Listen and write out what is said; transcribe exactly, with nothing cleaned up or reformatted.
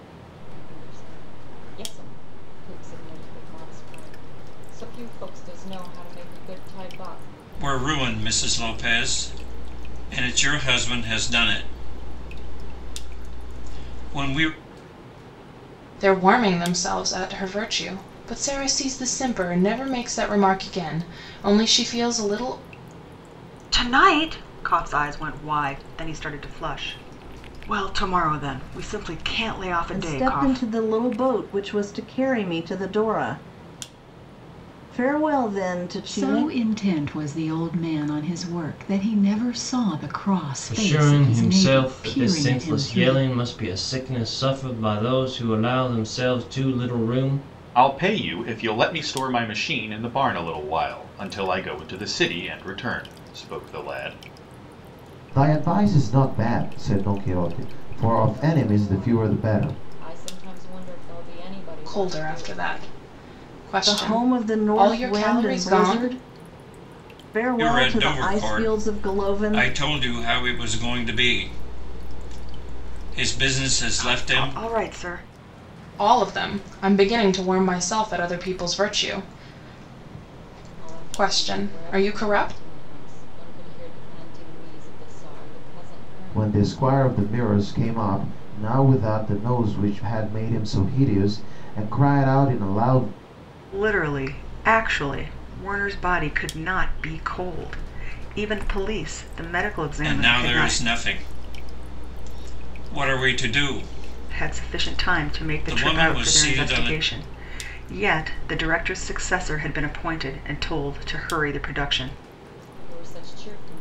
Yes, Luke's a little bit modest boy. So few folks does know how to make a good Thai baht. We're ruined, Missus Lopez, and it's your husband has done it. When we... They're warming themselves at her virtue, but Sarah sees the simper and never makes that remark again, only she feels a little... Tonight? Kopp's eyes went wide, then he started to flush. Well, tomorrow then. We simply can't lay off a day, Kopp. I stepped into the little boat which was to carry me to the Dora. Farewell then to Chile. So intent was the old man on his work that he never saw the cross face assuring of his himself that this senseless yelling must be a sickness suffered by those who allow themselves too little room. I'll pay you if you'll let me store my machine in the barn a little while, until I go into the city and return, spoke the lad. Thy advice is not bad, said Don Quixote, for of enemies the fewer the better. I sometimes wonder if there'll be anybody colder after that. Question. The home of the north wind and blizzard. Farewell to the ice fields of Golovin. I told you how it was going to be. His business has left him. All right, sir. All of them. I'm beginning to warm myself at other people's virtue. Question. Are you corrupt? When the squire of the mirrors came up, now without the nose which had made him so hideous, and cried out in a loud... Literally, actually, Warner's body could not be cold. Even police, the medical examiner... And now there is nothing. What are we to do? Had sufficient time to make the, the trip out for their investigation. Yet, the director's successor had been appointed and told to hurry the production.